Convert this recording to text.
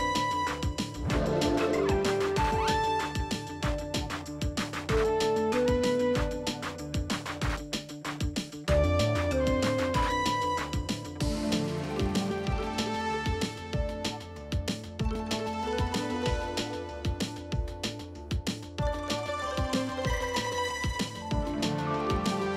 (no speech)